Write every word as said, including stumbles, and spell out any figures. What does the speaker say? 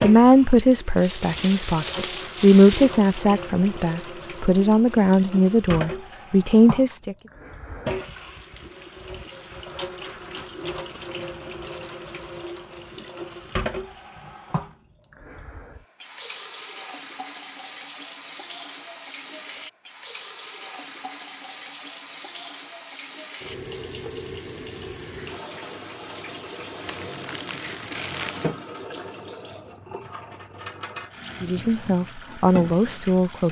The man put his purse back in his pocket, removed his knapsack from his back, put it on the ground near the door, retained his stick. Seated himself on a low stool close